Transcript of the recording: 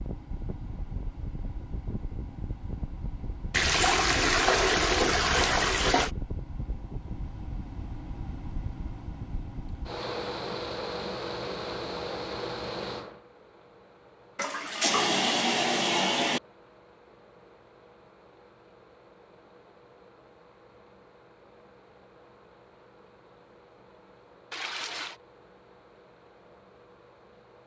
(no speech)